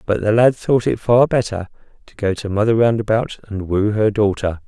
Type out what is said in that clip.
but the lad thought it far better to go to Mother Roundabout and woo her daughter.